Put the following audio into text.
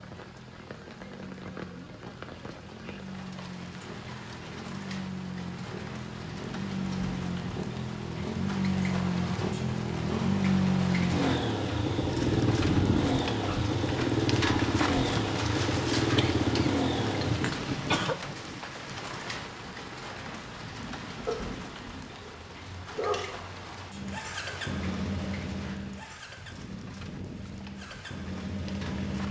(no speech)